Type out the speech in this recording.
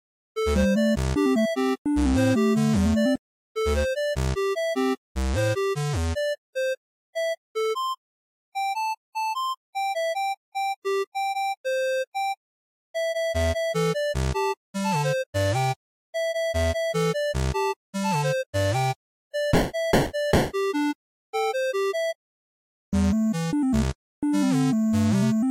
(no speech)